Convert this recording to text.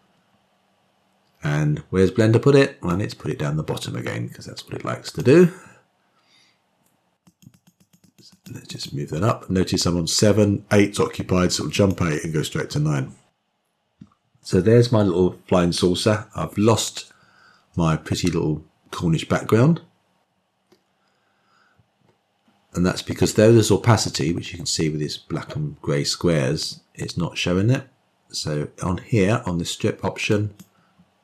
And where's Blender put it? Well, it's put it down the bottom again because that's what it likes to do. So let's just move that up. Notice I'm on 7, 8's occupied, so it'll jump 8 and go straight to 9. So there's my little flying saucer. I've lost my pretty little Cornish background. And that's because there's opacity, which you can see with these black and grey squares, it's not showing it. So on here, on the strip option,